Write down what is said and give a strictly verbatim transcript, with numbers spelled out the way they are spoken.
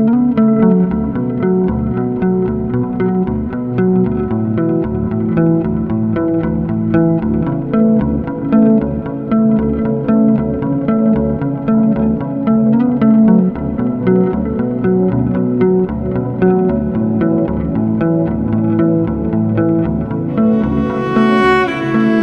(no speech)